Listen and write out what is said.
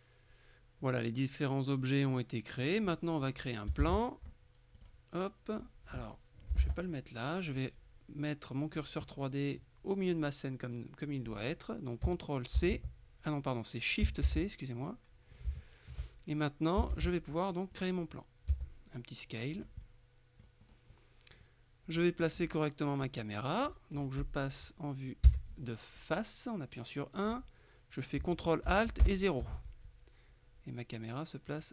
Voilà, les différents objets ont été créés. Maintenant, on va créer un plan. Hop. Alors, je ne vais pas le mettre là. Je vais mettre mon curseur 3D au milieu de ma scène comme il doit être. Donc, CTRL-C. Ah non, pardon, c'est SHIFT-C, excusez-moi. Et maintenant, je vais pouvoir donc créer mon plan. Un petit scale. Je vais placer correctement ma caméra. Donc, je passe en vue de face en appuyant sur 1. Je fais CTRL-ALT et 0. Et ma caméra se place